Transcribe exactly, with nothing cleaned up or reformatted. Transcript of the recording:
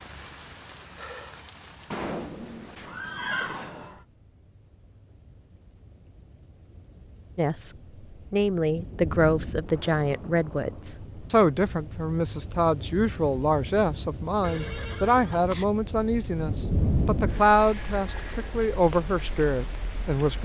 Yes, namely the groves of the giant redwoods. So different from Missus Todd's usual largesse of mind that I had a moment's uneasiness, but the cloud passed quickly over her spirit and was